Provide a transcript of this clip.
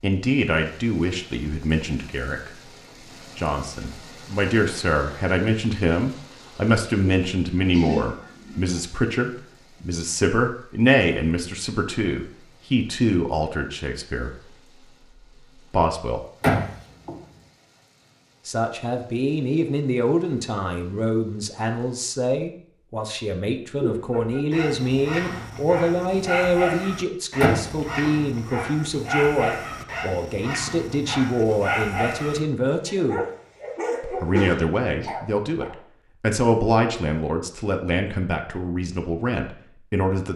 Indeed, I do wish that you had mentioned Garrick. Johnson. My dear sir, had I mentioned him, I must have mentioned many more. Mrs. Pritchard, Mrs. Cibber, nay, and Mr. Cibber too. He too altered Shakespeare. Boswell. Such have been, even in the olden time, Rome's annals say, whilst she a matron of Cornelia's mien, or the light air of Egypt's graceful queen, profuse of joy, or gainst it did she war, inveterate in virtue. Or any other way, they'll do it, and so oblige landlords to let land come back to a reasonable rent, in order that